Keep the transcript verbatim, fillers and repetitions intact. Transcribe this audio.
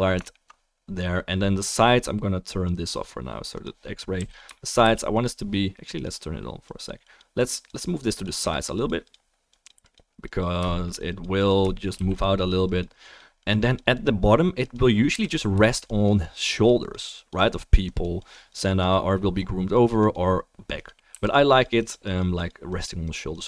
part there, and then the sides, I'm gonna turn this off for now. So the X-ray, the sides, I want this to be, actually let's turn it on for a sec. Let's let's move this to the sides a little bit, because it will just move out a little bit. And then at the bottom, it will usually just rest on shoulders, right, of people, Senna, or it will be groomed over or back. But I like it um, like resting on the shoulders